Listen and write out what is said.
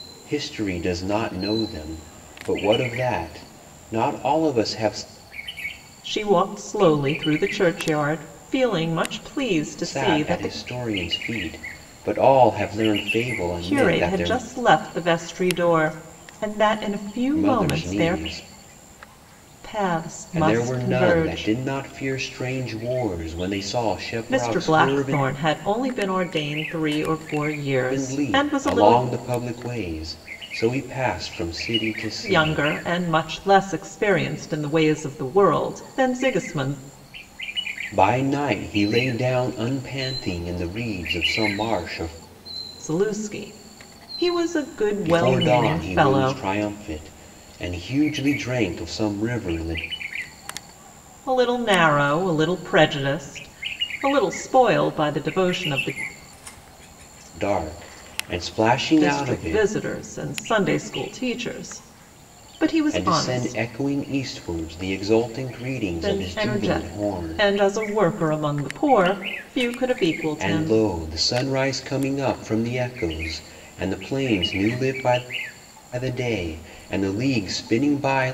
History does not know them, but what of that? Not all of us have... She walked slowly through the churchyard, feeling much pleased to see that the historian's feet, but all have learned fable and curate had just left the vestry door, and that in a few moments their paths must converge. And there were none that did not fear strange wars when they saw Shep Rock's Mr. Blackthorne had only been ordained 3 or 4 years, and was along the public ways, so he passed from city to city. Younger and much less experienced in the ways of the world than Sigismund. By night he lay down unpanting in the reeds of some marsh of Zaluski. He was a good, well-meaning fellow. He rose triumphant, and hugely drank of some river in the... A little narrow, a little prejudiced, a little spoiled by the devotion of the dark, and splashing out of it visitors and Sunday school teachers. But he was honest, and to send echoing eastwards the exulting greetings of his jubilant horn. And as a worker among the poor, few could have equaled him. And lo, the sunrise coming up from the echoes, and the plains new lit by the day, and the leagues spinning by